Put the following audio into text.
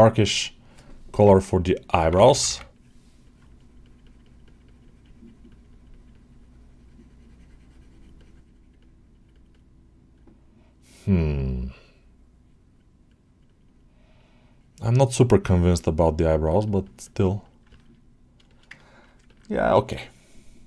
darkish color for the eyebrows. I'm not super convinced about the eyebrows, but still. Yeah, okay.